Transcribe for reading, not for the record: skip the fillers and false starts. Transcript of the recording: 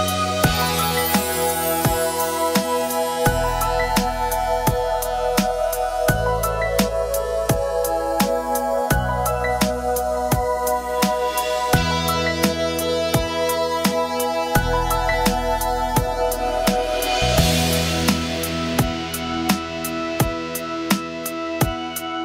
(no speech)